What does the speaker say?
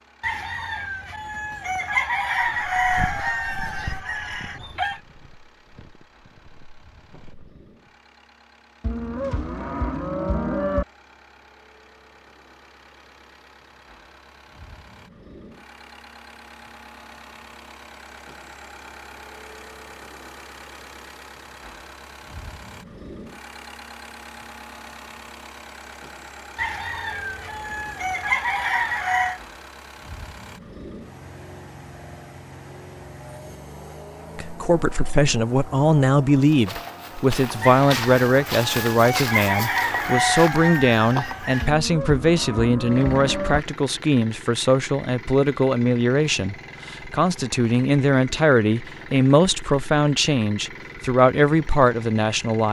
Corporate profession of what all now believe, with its violent rhetoric as to the rights of man, was sobering down and passing pervasively into numerous practical schemes for social and political amelioration, constituting in their entirety a most profound change throughout every part of the national life.